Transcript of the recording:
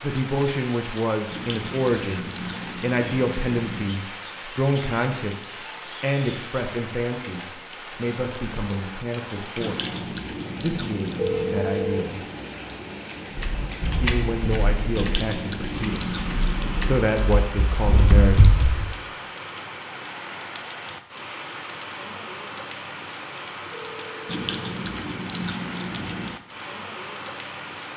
the devotion which was, in its origin, an ideal tendency, grown conscious and expressed in fancy, may thus become a mechanical force, vitiating that ideal, even when no ideal passion preceded, so that what is called merit